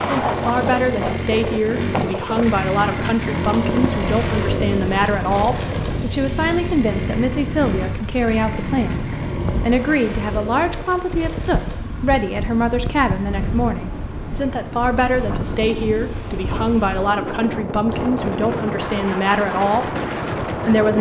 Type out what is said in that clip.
Isn't it far better than to stay here, to be hung by a lot of country bumpkins who don't understand the matter at all? But she was finally convinced that Missy Sylvia could carry out the plan, and agreed to have a large quantity of soot ready at her mother's cabin the next morning. Isn't that far better than to stay here, to be hung by a lot of country bumpkins who don't understand the matter at all? And there was